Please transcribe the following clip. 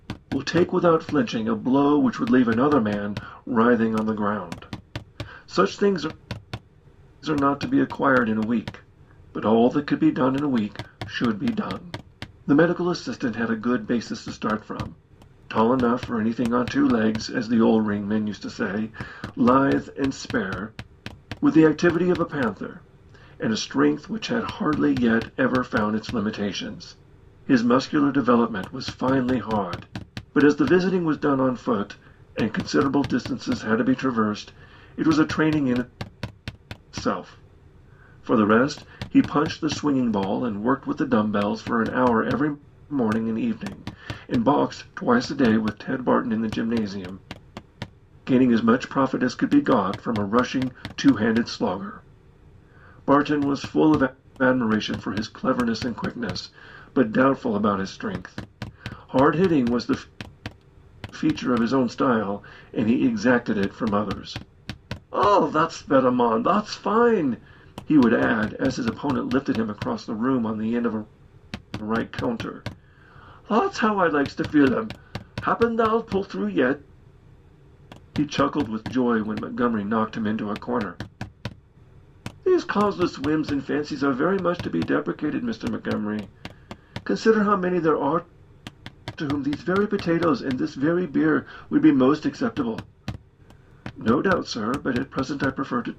will take without flinching a blow which would leave another man writhing on the ground. Such things are not to be acquired in a week, but all that could be done in a week should be done. The medical assistant had a good basis to start from. Tall enough for anything on 2 legs, as the old ringmen used to say, lithe and spare, with the activity of a panther, and a strength which had hardly yet ever found its limitations. His muscular development was finely hard, but as the visiting was done on foot, and considerable distances had to be traversed, it was a training in itself. For the rest, he punched the swinging ball and worked with the dumbbells for an hour every morning and evening, and boxed twice a day with Ted Barton in the gymnasium, gaining as much profit as could be got from a rushing 2-handed slogger. Barton was full of admiration for his cleverness and quickness, but doubtful about his strength. Hard hitting was the feature of his own style, and he exacted it from others. "Oh, that's better, man, that's fine," he would add, as his opponent lifted him across the room on the end of a right counter. "That's how I likes to feel him. Happen thou'll pull through yet." He chuckled with joy when Montgomery knocked him into a corner. "These causeless whims and fancies are very much to be deprecated, Mr. Montgomery. Consider how many there are to whom these very potatoes and this very beer would be most acceptable." "No doubt, sir, but at present I prefer to